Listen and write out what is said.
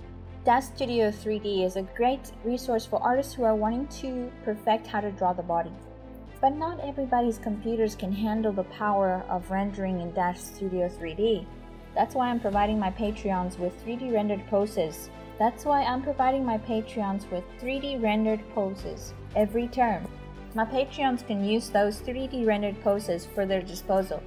Daz Studio 3D is a great resource for artists who are wanting to perfect how to draw the body. But not everybody's computers can handle the power of rendering in Daz Studio 3D. That's why I'm providing my Patreons with 3D rendered poses. Every term. My Patreons can use those 3D rendered poses for their disposal.